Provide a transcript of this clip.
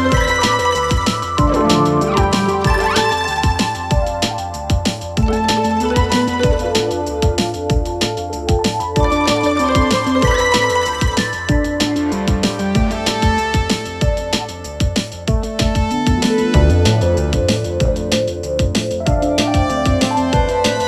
(no speech)